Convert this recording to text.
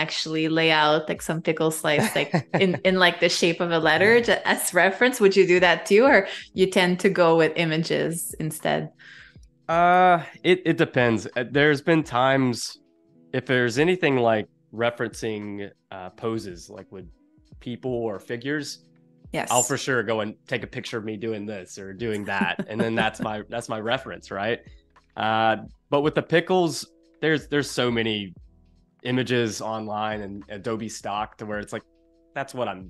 actually lay out like some pickle slice, like in like the shape of a letter as reference? Would you do that too? Or you tend to go with images instead? It depends. There's been times if there's anything like referencing poses, like with people or figures, yes, I'll for sure go and take a picture of me doing this or doing that. And then that's my reference, right? But with the pickles, there's so many images online and Adobe stock to where it's like, that's what I'm